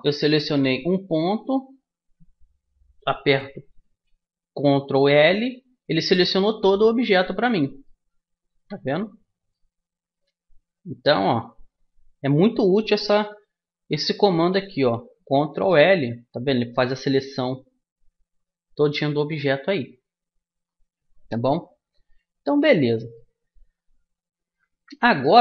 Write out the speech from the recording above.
eu selecionei um ponto, aperto Ctrl L, ele selecionou todo o objeto para mim. Tá vendo? Então, ó, é muito útil esse comando aqui, ó, Ctrl L, tá vendo? Ele faz a seleção todinha do objeto aí. Tá bom? Então, beleza. Agora